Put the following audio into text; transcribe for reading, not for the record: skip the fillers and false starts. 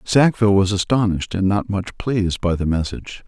Sackville was astonished and not much pleased by the message.